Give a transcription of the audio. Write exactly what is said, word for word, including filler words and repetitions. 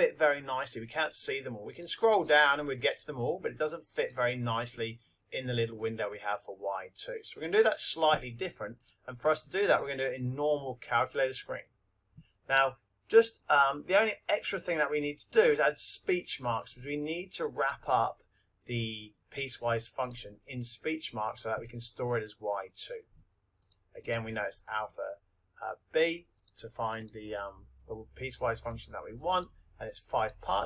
fit very nicely. We can't see them all. We can scroll down and we'd get to them all, but it doesn't fit very nicely in the little window we have for Y two. So we're going to do that slightly different, and for us to do that, we're going to do it in normal calculator screen. Now, just um, the only extra thing that we need to do is add speech marks, because we need to wrap up the piecewise function in speech marks so that we can store it as Y two. Again, we know it's alpha uh, B to find the, um, the piecewise function that we want, and it's five parts.